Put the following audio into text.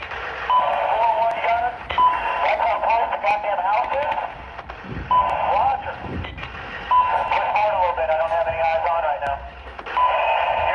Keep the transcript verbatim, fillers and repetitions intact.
(no speech)